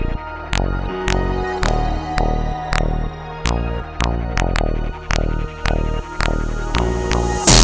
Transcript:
(no speech)